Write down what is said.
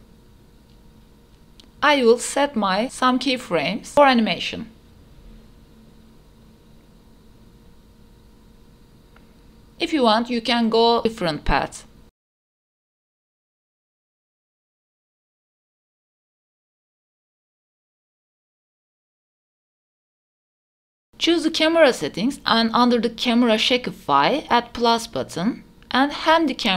I will set some keyframes for animation. If you want, you can go different paths. Choose the camera settings and under the camera Shakify, add plus button and hand the camera